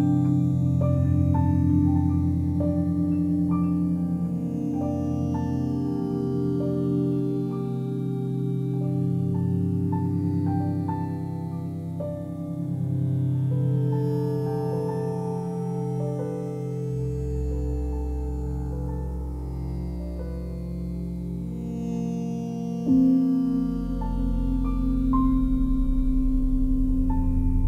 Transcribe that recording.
(no speech)